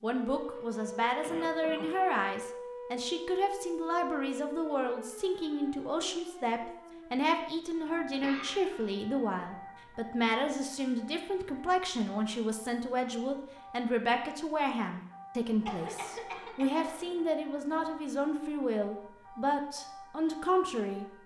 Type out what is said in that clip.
One book was as bad as another in her eyes, and she could have seen the libraries of the world sinking into ocean's depth and have eaten her dinner cheerfully the while. But matters assumed a different complexion when she was sent to Edgewood and Rebecca to Wareham, taken place. We have seen that it was not of his own free will, but, on the contrary,